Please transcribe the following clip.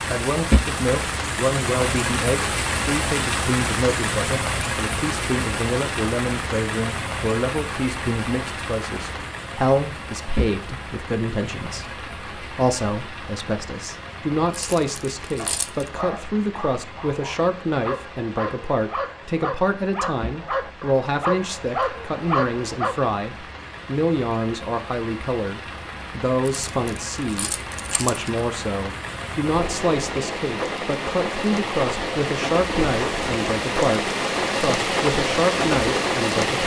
Add 1 cup of milk, 1 well-beaten egg, 3 tablespoons of melted butter, and a teaspoon of vanilla or lemon flavoring for a level teaspoon of mixed spices. Hell is paved with good intentions. Also, asbestos. Do not slice this cake, but cut through the crust with a sharp knife and break apart. Take a part at a time, roll ½ inch thick, cut in rings and fry. Mill yarns are highly colored. Those spun at sea, much more so. Do not slice this cake, but cut through the crust with a sharp knife and break apart. Crust with a sharp knife and break apart.